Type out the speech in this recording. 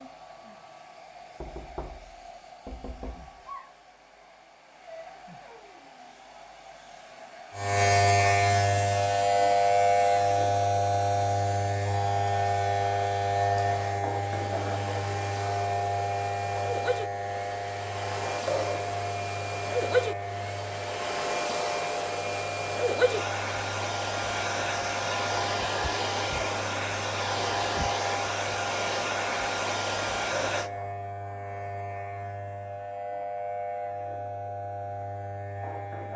(no speech)